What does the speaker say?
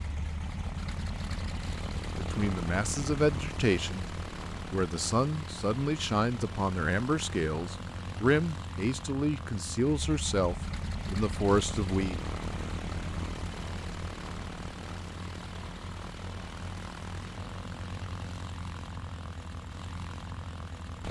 Between the masses of vegetation, where the sun suddenly shines upon their amber scales, Grim hastily conceals herself in the forest of weed.